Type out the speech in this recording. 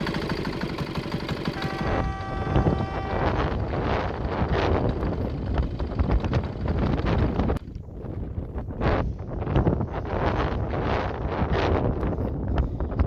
(no speech)